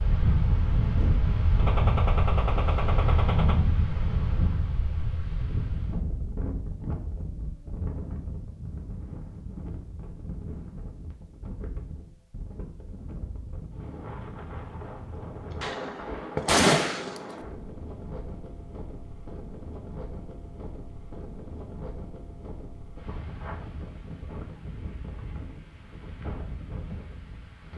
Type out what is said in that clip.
(no speech)